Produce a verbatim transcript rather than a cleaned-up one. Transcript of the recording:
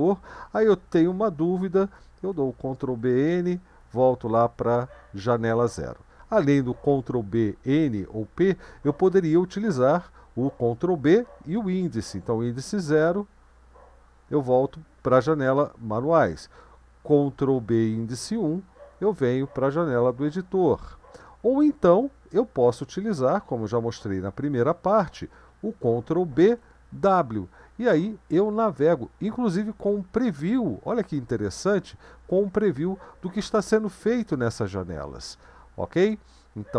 Aí eu tenho uma dúvida, eu dou o control B N, volto lá para janela zero. Além do control B N ou P, eu poderia utilizar o control B e o índice. Então, índice zero, eu volto para a janela manuais. control B índice um, eu venho para a janela do editor. Ou então, eu posso utilizar, como já mostrei na primeira parte, o control B W. E aí eu navego, inclusive com um preview, olha que interessante, com um preview do que está sendo feito nessas janelas. Ok? Então,